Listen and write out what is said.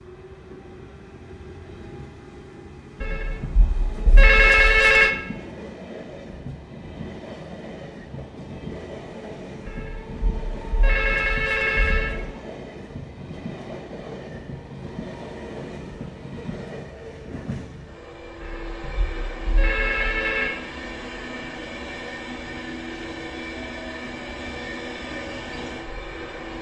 (no speech)